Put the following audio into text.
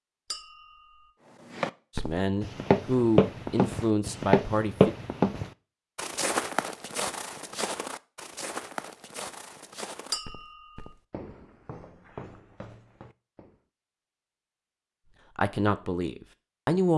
Men who, influenced by party I cannot believe. I knew all